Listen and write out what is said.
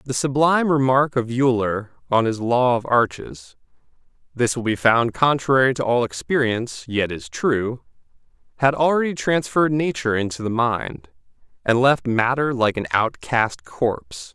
The sublime remark of Euler on his law of arches. This will be found contrary to all experience, yet is true, had already transferred nature into the mind, and left matter like an outcast corpse.